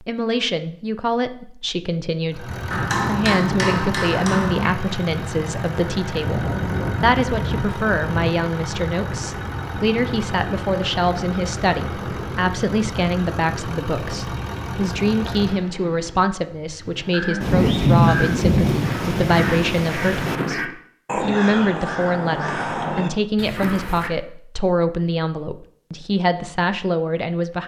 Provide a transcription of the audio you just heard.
"Immolation, you call it?" she continued, her hands moving quickly among the appurtenances of the tea table. "That is what you prefer, my young Mr. Noakes." Later he sat before the shelves in his study, absently scanning the backs of the books. His dream keyed him to a responsiveness which made his throat throb in sympathy with the vibration of her tones. He remembered the foreign letter, and taking it from his pocket, tore open the envelope. He had the sash lowered and was behind